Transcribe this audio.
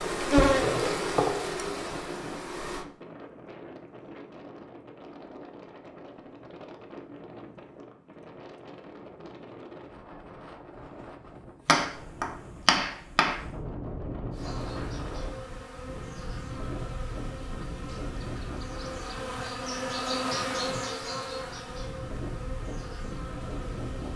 (no speech)